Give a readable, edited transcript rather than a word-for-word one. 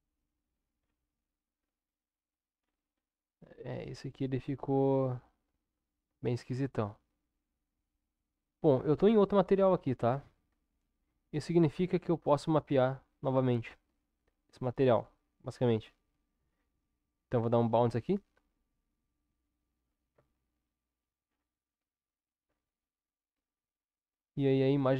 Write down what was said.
Esse aqui ele ficou bem esquisitão. Bom, eu tô em outro material aqui, tá? Isso significa que eu posso mapear novamente esse material, basicamente. Então eu vou dar um bounce aqui. E aí a imagem